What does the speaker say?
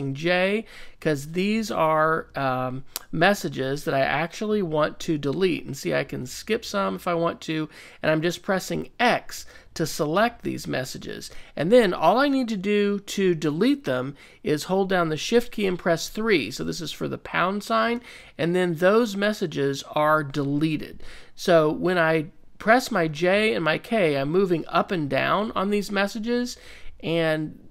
J, because these are messages that I actually want to delete. And see, I can skip some if I want to, and I'm just pressing X to select these messages. And then all I need to do to delete them is hold down the Shift key and press 3. So this is for the pound sign, and then those messages are deleted. So when I press my J and my K, I'm moving up and down on these messages, and